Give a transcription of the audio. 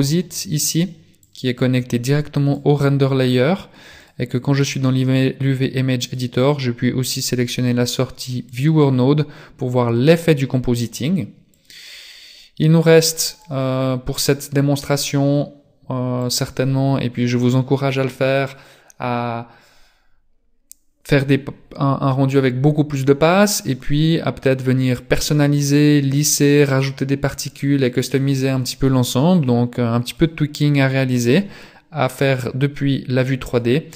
composite ici, qui est connecté directement au render layer, et que quand je suis dans l'UV Image Editor, je puis aussi sélectionner la sortie Viewer Node pour voir l'effet du compositing. Il nous reste pour cette démonstration certainement, et puis je vous encourage à le faire, à faire un rendu avec beaucoup plus de passes, et puis à peut-être venir personnaliser, lisser, rajouter des particules et customiser un petit peu l'ensemble. Donc un petit peu de tweaking à réaliser, à faire depuis la vue 3D.